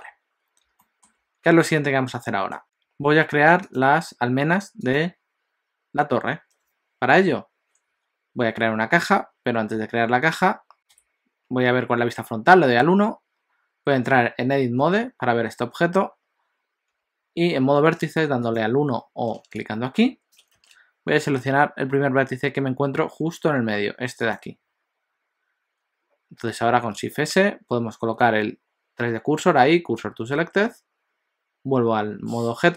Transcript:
¿Qué es lo siguiente que vamos a hacer ahora? Voy a crear las almenas de la torre. Para ello, voy a crear una caja, pero antes de crear la caja, voy a ver con la vista frontal, le doy al 1, voy a entrar en Edit Mode para ver este objeto y en modo vértices, dándole al 1 o clicando aquí, voy a seleccionar el primer vértice que me encuentro justo en el medio, este de aquí. Entonces ahora con Shift S podemos colocar el 3D Cursor ahí, Cursor to Selected, vuelvo al modo objeto